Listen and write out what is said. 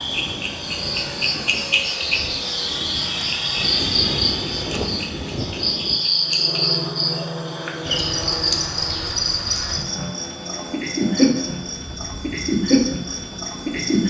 (no speech)